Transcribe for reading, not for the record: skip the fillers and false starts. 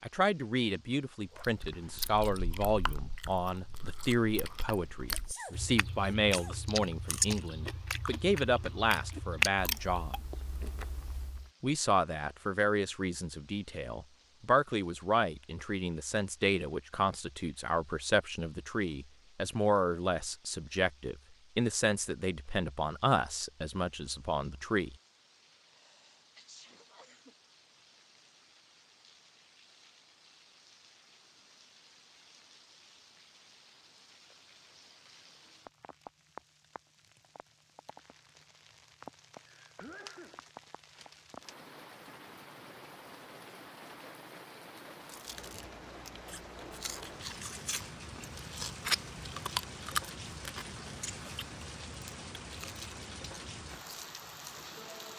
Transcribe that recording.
I tried to read a beautifully printed and scholarly volume on The Theory of Poetry, received by mail this morning from England, but gave it up at last for a bad job. We saw that, for various reasons of detail, Berkeley was right in treating the sense data which constitutes our perception of the tree as more or less subjective, in the sense that they depend upon us as much as upon the tree.